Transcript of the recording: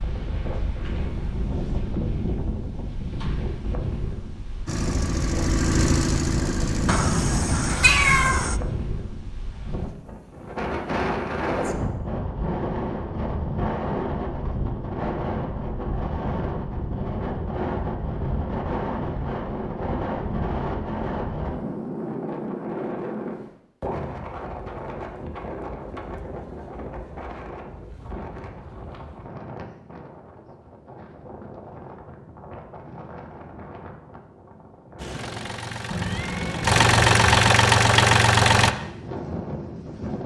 (no speech)